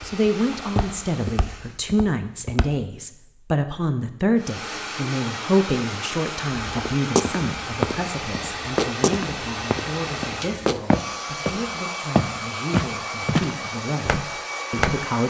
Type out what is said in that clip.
So they went on steadily for 2 nights and days, but upon the 3rd day, when they were hoping in a short time to view the summit of the precipice and to land upon the borders of this world, the cave looked round as usual for a piece of the rug. The college